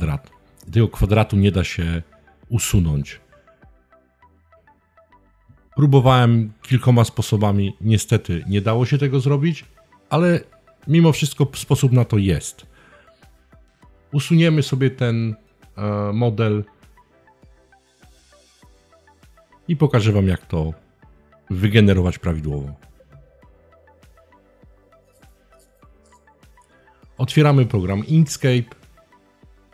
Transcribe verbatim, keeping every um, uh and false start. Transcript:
kwadrat. Tego kwadratu nie da się usunąć. Próbowałem kilkoma sposobami, niestety nie dało się tego zrobić, ale mimo wszystko sposób na to jest. Usuniemy sobie ten e, model i pokażę Wam, jak to wygenerować prawidłowo. Otwieramy program Inkscape.